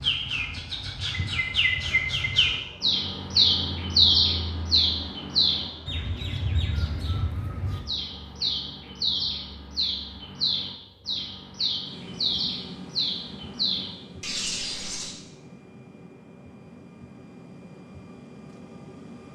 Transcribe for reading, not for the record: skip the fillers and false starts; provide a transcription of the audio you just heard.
(no speech)